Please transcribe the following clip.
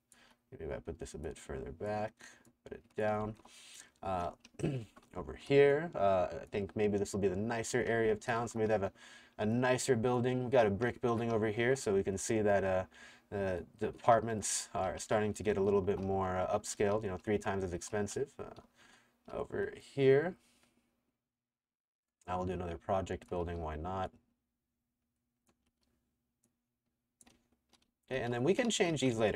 Maybe I put this a bit further back, put it down. Over here, I think maybe this will be the nicer area of town, so maybe they have a nicer building. We've got a brick building over here, so we can see that the apartments are starting to get a little bit more upscaled, you know, 3 times as expensive. Over here, I will do another project building, why not? Okay, and then we can change these later.